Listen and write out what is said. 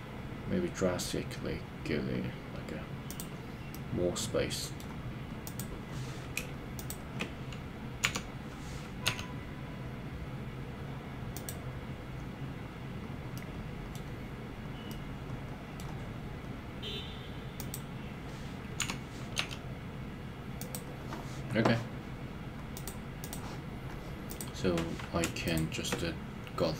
maybe drastically give it like a more space. Okay, so I can just got